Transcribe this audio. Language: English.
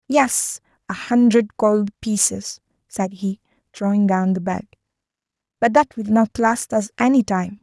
Yes, 100 gold pieces, said he, throwing down the bag. But that will not last us any time.